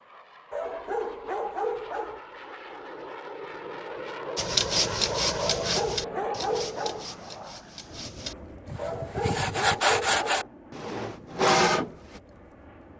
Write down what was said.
(no speech)